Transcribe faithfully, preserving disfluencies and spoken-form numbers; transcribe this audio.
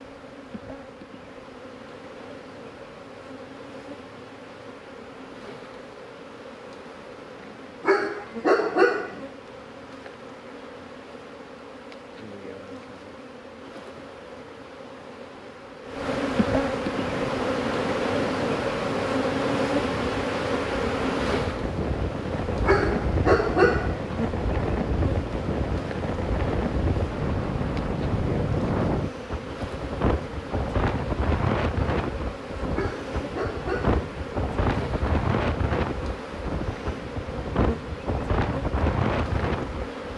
(no speech)